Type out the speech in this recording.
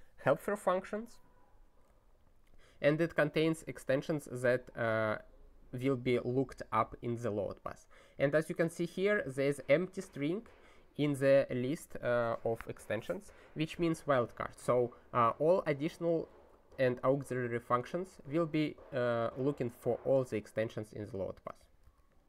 helper functions, and it contains extensions that will be looked up in the load path. And as you can see here, there is empty string in the list of extensions, which means wildcard. So all additional and auxiliary functions will be looking for all the extensions in the load path.